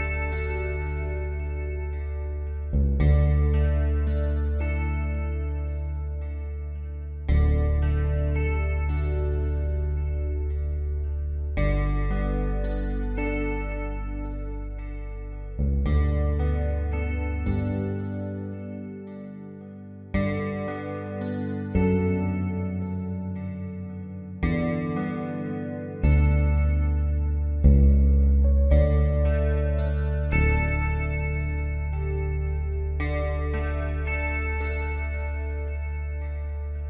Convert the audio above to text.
(no speech)